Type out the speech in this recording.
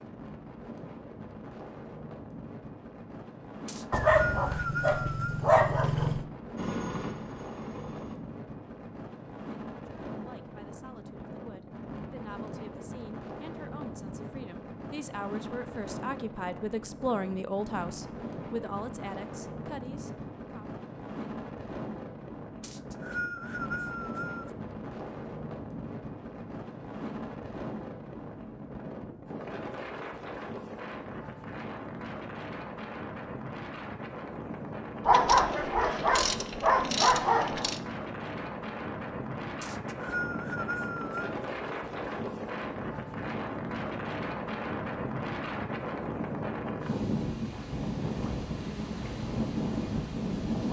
Alike by the solitude of the wood, the novelty of the scene, and her own sense of freedom, these hours were at first occupied with exploring the old house, with all its attics, cuddies,